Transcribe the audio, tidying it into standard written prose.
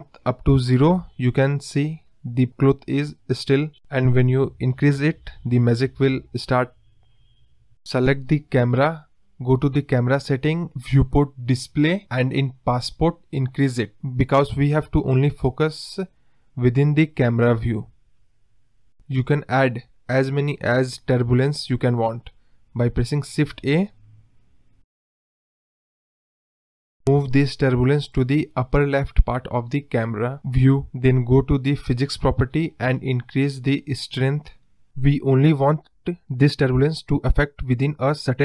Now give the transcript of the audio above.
up to 0, you can see the cloth is still, and when you increase it, the magic will start. Select the camera, go to the camera setting, viewport display, and in passport increase it, because we have to only focus within the camera view. You can add as many as turbulence you can want by pressing Shift A. Move this turbulence to the upper left part of the camera view, then go to the physics property and increase the strength. We only want this turbulence to affect within a certain